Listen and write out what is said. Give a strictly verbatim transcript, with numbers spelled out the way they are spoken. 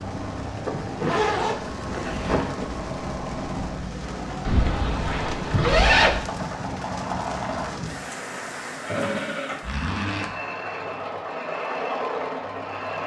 (no speech)